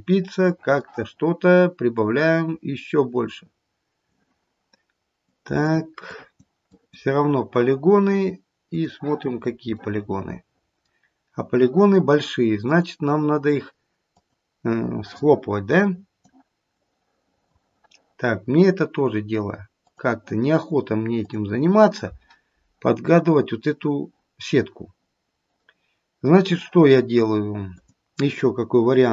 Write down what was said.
пицца, как-то что-то прибавляем еще больше. Так, все равно полигоны и смотрим, какие полигоны. А полигоны большие, значит нам надо их схлопывать, да? Так, мне это тоже дело. Как-то неохота мне этим заниматься, подгадывать вот эту сетку. Значит, что я делаю? Еще какой вариант.